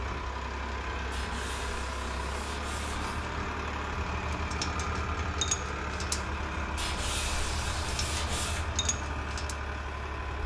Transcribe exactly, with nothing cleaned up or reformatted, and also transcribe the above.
(no speech)